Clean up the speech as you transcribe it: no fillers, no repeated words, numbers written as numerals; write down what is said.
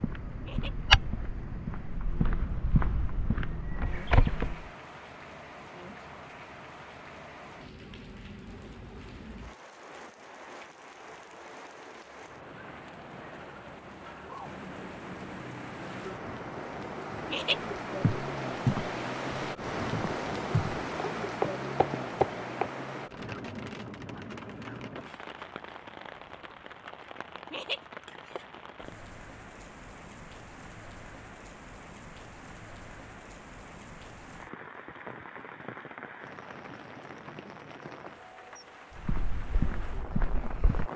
(no speech)